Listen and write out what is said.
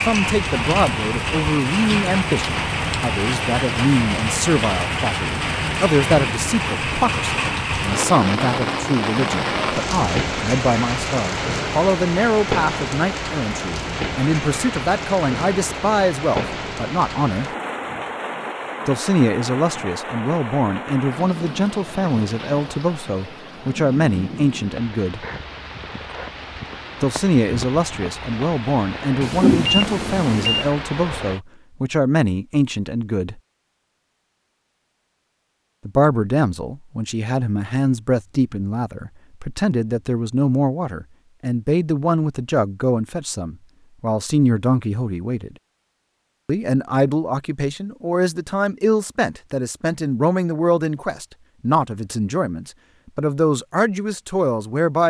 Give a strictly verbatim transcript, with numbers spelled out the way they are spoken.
Some take the broad road of overweening ambition, others that of mean and servile flattery, others that of deceitful hypocrisy, and some that of true religion. But I, led by my star, follow the narrow path of knight-errantry, and in pursuit of that calling I despise wealth, but not honor. Dulcinea is illustrious and well-born, and of one of the gentle families of El Toboso, which are many, ancient, and good. Dulcinea is illustrious and well-born, and of one of the gentle families of El Toboso, which are many, ancient, and good. The barber damsel, when she had him a hand's breadth deep in lather, pretended that there was no more water, and bade the one with the jug go and fetch some, while Señor Don Quixote waited. An idle occupation, or is the time ill spent that is spent in roaming the world in quest, not of its enjoyments, but of those arduous toils whereby